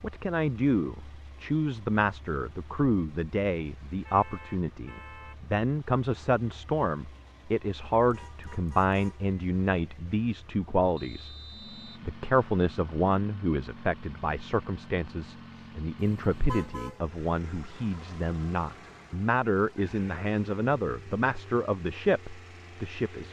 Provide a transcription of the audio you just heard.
What can I do? Choose the master, the crew, the day, the opportunity. Then comes a sudden storm. It is hard to combine and unite these two qualities. The carefulness of one who is affected by circumstances and the intrepidity of one who heeds them not. Matter is in the hands of another, the master of the ship. The ship is